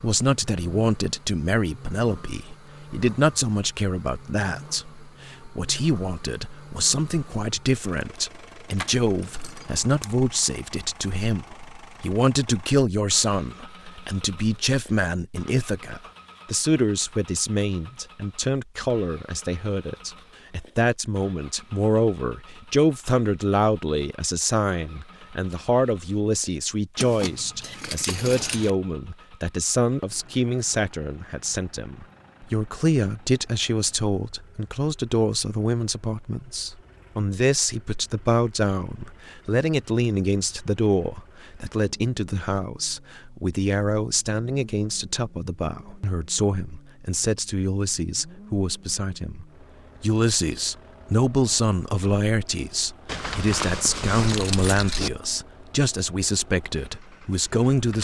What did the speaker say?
was not that he wanted to marry Penelope. He did not so much care about that. What he wanted was something quite different, and Jove has not vouchsafed it to him. He wanted to kill your son, and to be chiefman in Ithaca. The suitors were dismayed and turned color as they heard it. At that moment, moreover, Jove thundered loudly as a sign, and the heart of Ulysses rejoiced as he heard the omen that the son of scheming Saturn had sent him. Euryclea did as she was told, and closed the doors of the women's apartments. On this he put the bow down, letting it lean against the door that led into the house, with the arrow standing against the top of the bow. Herd saw him, and said to Ulysses, who was beside him, "Ulysses, noble son of Laertes, it is that scoundrel Melanthius, just as we suspected, who is going to the